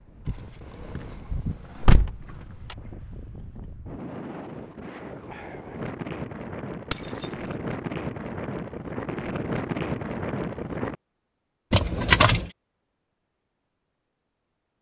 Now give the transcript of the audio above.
(no speech)